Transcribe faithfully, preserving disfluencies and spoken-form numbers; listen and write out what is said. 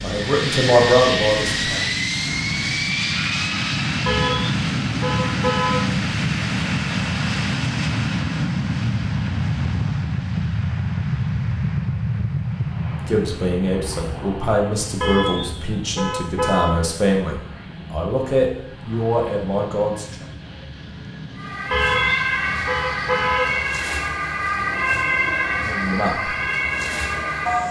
I've written to my brother by this time. Gibbs being absent will pay Mister Greville's pension to Gaetano's family. I look at your and my God's church.